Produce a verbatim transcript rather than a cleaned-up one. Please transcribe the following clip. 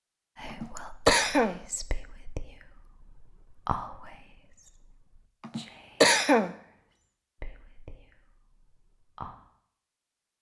I will always be with you. Always. Cheers. Be with you. All.